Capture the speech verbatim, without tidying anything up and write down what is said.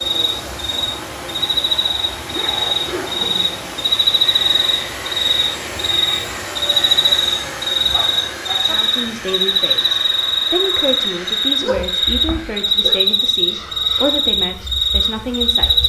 Tolkien's daily phrase. Then it occurred to me that these words either referred to the state of the sea, or that they meant there's nothing in sight.